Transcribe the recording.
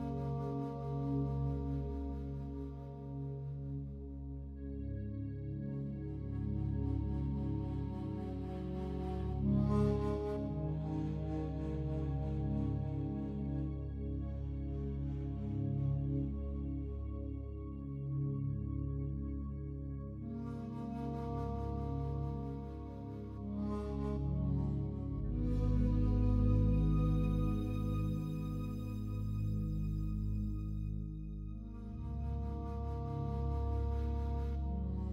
(no speech)